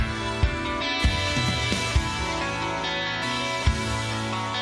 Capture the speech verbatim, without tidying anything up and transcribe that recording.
(no speech)